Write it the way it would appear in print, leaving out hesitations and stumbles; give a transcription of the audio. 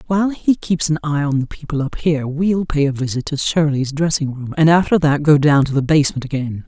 While he keeps an eye on the people up here, we'll pay a visit to Shirley's dressing room, and after that go down to the basement again.